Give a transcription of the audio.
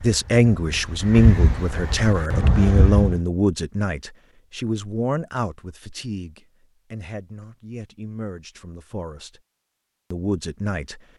This anguish was mingled with her terror at being alone in the woods at night. She was worn out with fatigue, and had not yet emerged from the forest. The woods at night,